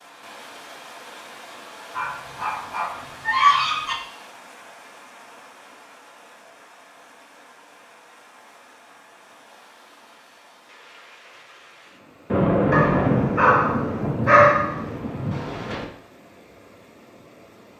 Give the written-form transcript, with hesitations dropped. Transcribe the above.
(no speech)